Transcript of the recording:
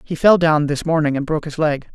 He fell down this morning and broke his leg.